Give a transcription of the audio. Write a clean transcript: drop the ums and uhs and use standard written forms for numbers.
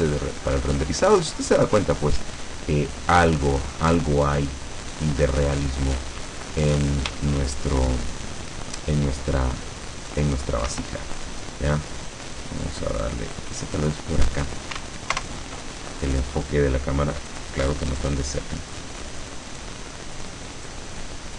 para el renderizado. Si usted se da cuenta, pues algo hay de realismo en nuestra vasija, ¿ya? Vamos a darle, quizá tal vez por acá, el enfoque de la cámara, claro que no tan de cerca.